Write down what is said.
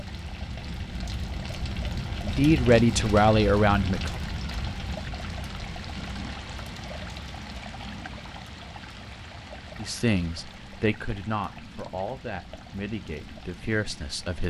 Indeed ready to rally around McClellan. These things, they could not, for all that, mitigate the fierceness of his